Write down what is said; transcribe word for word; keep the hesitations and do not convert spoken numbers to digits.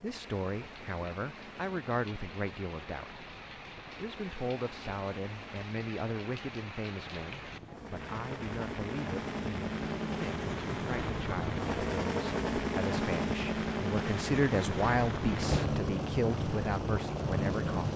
This story, however, I regard with a great deal of doubt. It has been told of Saladin and many other wicked and famous men, but I do not believe it because these men were frightened child slaves by the Spanish, and were considered as wild beasts to be killed without mercy whenever caught.